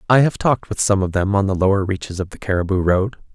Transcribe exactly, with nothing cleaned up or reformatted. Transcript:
I have talked with some of them on the lower reaches of the Caribou Road.